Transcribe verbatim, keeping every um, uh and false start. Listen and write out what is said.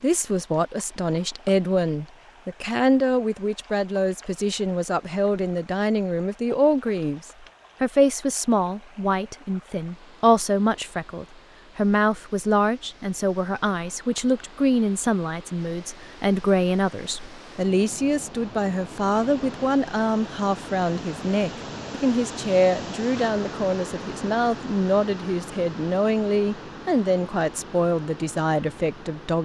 This was what astonished Edwin, the candour with which Bradlaugh's position was upheld in the dining room of the Orgreaves. Her face was small, white and thin, also much freckled. Her mouth was large, and so were her eyes, which looked green in some lights and moods, and grey in others. Alicia stood by her father with one arm half round his neck. In his chair, drew down the corners of his mouth, nodded his head knowingly, and then quite spoiled the desired effect of dog